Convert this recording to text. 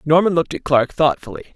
Norman looked at Clark thoughtfully.